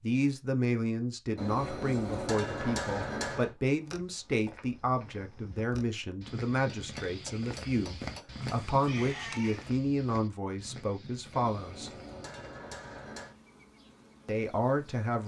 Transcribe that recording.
These the Melians did not bring before the people, but bade them state the object of their mission to the magistrates and the few, upon which the Athenian envoys spoke as follows. They are to have